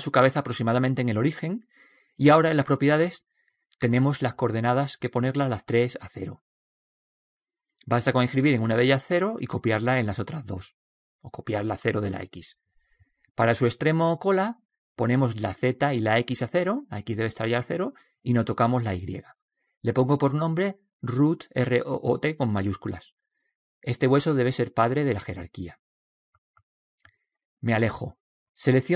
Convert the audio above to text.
su cabeza aproximadamente en el origen, y ahora en las propiedades tenemos las coordenadas que ponerlas las 3 a 0. Basta con escribir en una de ellas 0 y copiarla en las otras dos, o copiar la 0 de la x. Para su extremo cola ponemos la z y la x a 0, la x debe estar ya a 0, y no tocamos la y. Le pongo por nombre root, R-O-O-T con mayúsculas. Este hueso debe ser padre de la jerarquía. Me alejo. Selecciono